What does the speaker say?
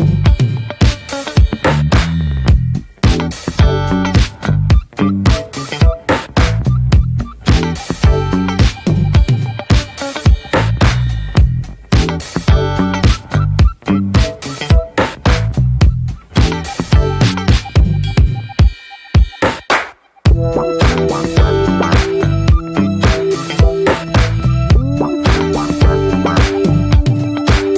(no speech)